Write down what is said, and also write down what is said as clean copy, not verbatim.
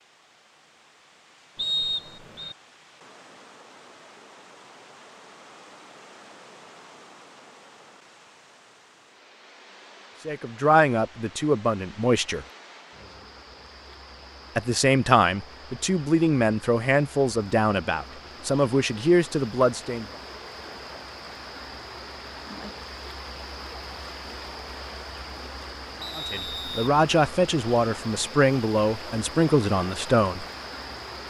Sake of drying up the too abundant moisture. At the same time, the two bleeding men throw handfuls of down about, some of which adheres to the blood-stained. The Raja fetches water from the spring below and sprinkles it on the stone.